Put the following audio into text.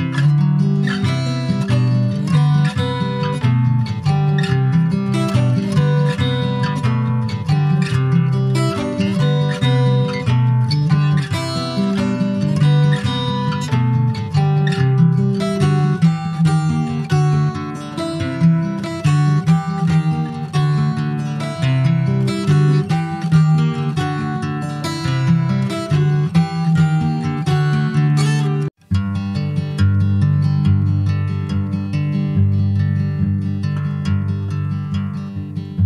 (no speech)